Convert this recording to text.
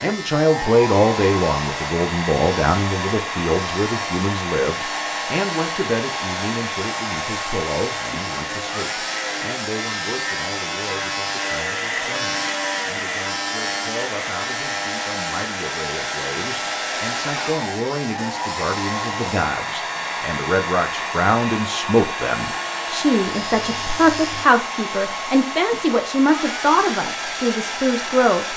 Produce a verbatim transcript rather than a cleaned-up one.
And the child played all day long with the golden ball down in the little fields where the humans lived, and went to bed at evening and put it beneath his pillow and went to sleep. And no one worked in all the world because the child was playing. And again Squid crawled up out of his deep a mighty array of waves, and sent them roaring against the guardians of the gods. And the red rocks frowned and smote them. She is such a perfect housekeeper, and fancy what she must have thought of us through the spruce grove.